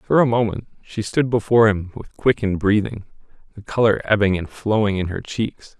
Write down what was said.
For a moment, she stood before him with quickened breathing, the color ebbing and flowing in her cheeks.